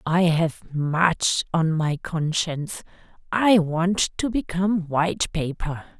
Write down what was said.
I have much on my conscience. I want to become white paper.